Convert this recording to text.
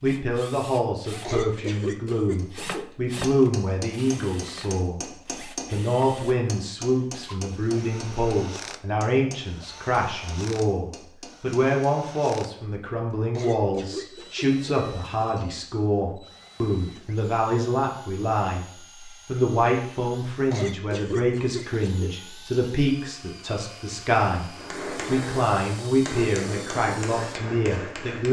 We pill the halls of perfumed gloom, we bloom where the eagles soar. The north wind swoops from the brooding poles, and our ancients crash and roar. But where one falls from the crumbling walls, shoots up a hardy score. Boom, in the valley's lap we lie, from the white foam fringe where the breakers cringe, to the peaks that tusk the sky. We climb and we peer in the crag-locked mere that